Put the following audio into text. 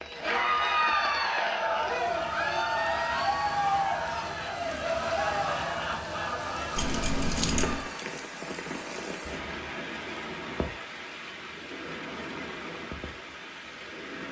(no speech)